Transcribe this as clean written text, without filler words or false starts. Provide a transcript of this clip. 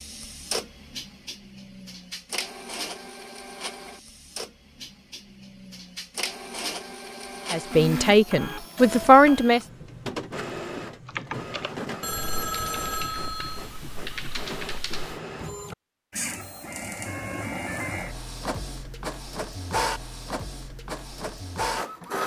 Has been taken, with the foreign domestic.